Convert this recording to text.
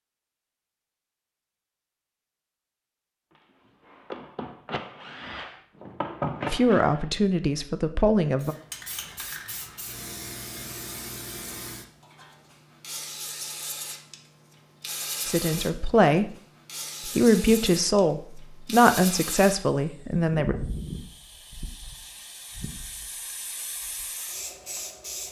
Fewer opportunities for the polling of accident or play. He rebuked his soul, not unsuccessfully, and then they were